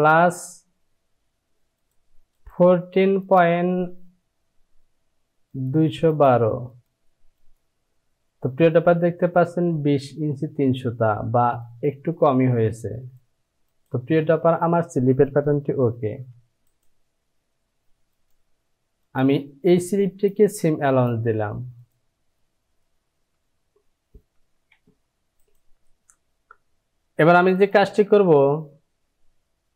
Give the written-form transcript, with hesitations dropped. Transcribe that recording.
Plus 14.212। তো প্রিয় topper দেখতে পাচ্ছেন 20 ইঞ্চি 300টা বা একটু কমই হয়েছে। তো প্রিয় টপার আমার স্লিপের প্যাটার্নটি ওকে। আমি এই স্লিপটিকে সিম অ্যালাউন্স দিলাম। এবার আমি যে কাজটি করব,